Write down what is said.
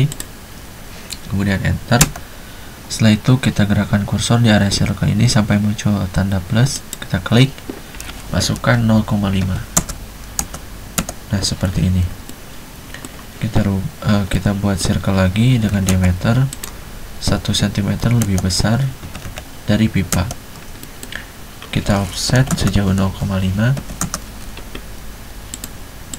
kemudian enter. Setelah itu kita gerakkan kursor di area circle ini sampai muncul tanda plus, kita klik, masukkan 0,5. Nah, seperti ini. Kita buat circle lagi dengan diameter 1 cm lebih besar dari pipa. Kita offset sejauh 0,5.